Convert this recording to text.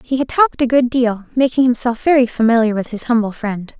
He had talked a good deal, making himself very familiar with his humble friend.